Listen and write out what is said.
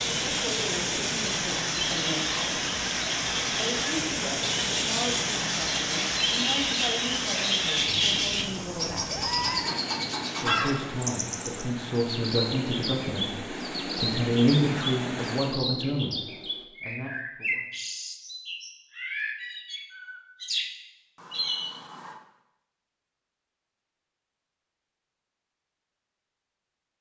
The first time the prince saw Sindel into the document containing an inventory of white robins only, enough for one.